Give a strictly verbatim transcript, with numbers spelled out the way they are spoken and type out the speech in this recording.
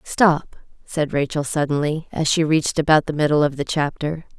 "Stop," said Rachel suddenly, as she reached about the middle of the chapter.